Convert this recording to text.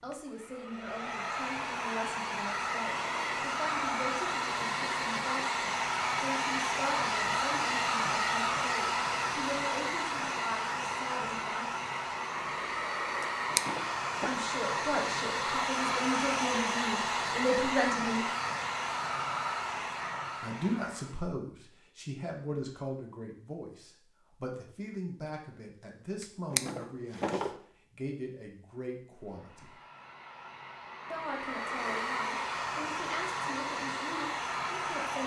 Elsie was sitting in her own room trying to bring her lesson for the next day. Her friend had very difficult in fixing the basket. When she was startled by the same incident as she had carried, she was able to reply as sad as a bath. I'm sure, quite sure, Papa was going to take me with you, and they prevented me. I do not suppose she had what is called a great voice, but the feeling back of it at this moment of reaction gave it a great quality. No, I cannot tell you how. When he asked me what it was,